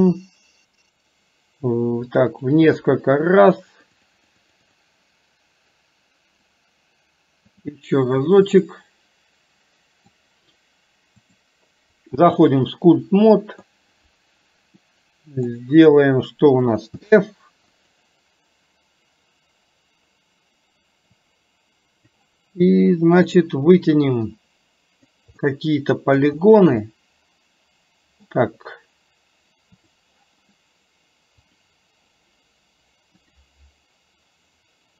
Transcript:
Так, в несколько раз. Еще разочек. Заходим в Sculpt Mode. Сделаем, что у нас F. И, значит, вытянем какие-то полигоны. Так.